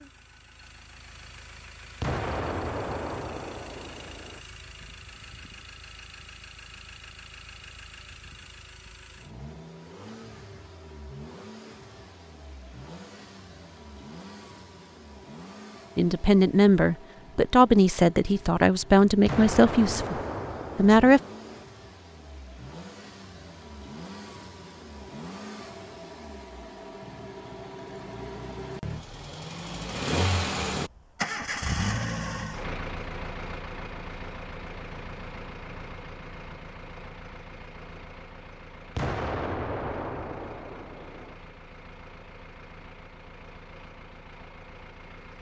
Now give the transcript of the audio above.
Independent member, but Daubeny said that he thought I was bound to make myself useful. A matter of